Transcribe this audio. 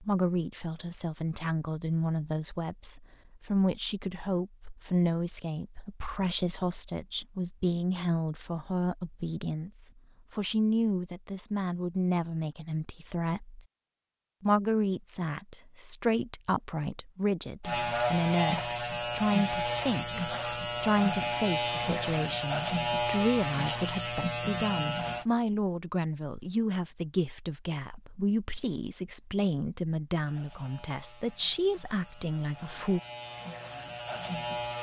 Marguerite felt herself entangled in one of those webs from which she could hope for no escape. A precious hostage was being held for her obedience, for she knew that this man would never make an empty threat. Marguerite sat straight upright, rigid and inert, trying to think, trying to face the situation, to realize what had best be done. "My Lord Grenville, you have the gift of gab. Will you please explain to Madame the Comtesse that she is acting like a fool?"